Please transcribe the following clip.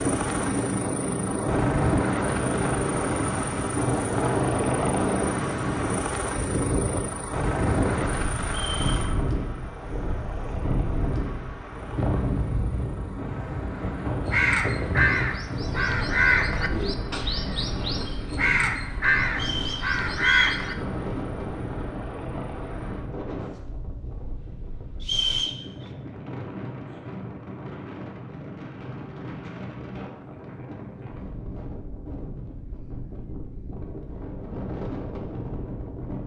(no speech)